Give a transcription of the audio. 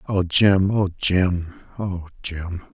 Oh, Jim, oh, Jim, oh, Jim.